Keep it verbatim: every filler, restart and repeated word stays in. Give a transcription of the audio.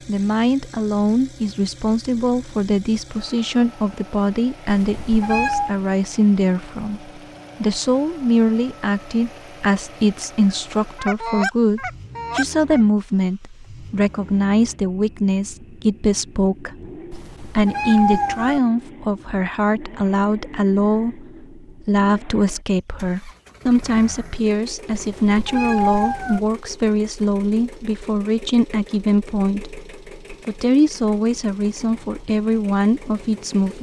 The mind alone is responsible for the disposition of the body and the evils arising therefrom. The soul merely acting as its instructor for good, you saw the movement, recognized the weakness it bespoke, and in the triumph of her heart allowed a low laugh to escape her. Sometimes appears as if natural law works very slowly before reaching a given point, but there is always a reason for every one of its movements.